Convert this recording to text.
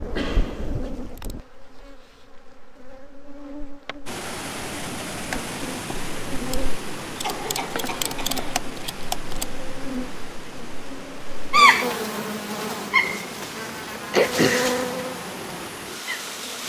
(no speech)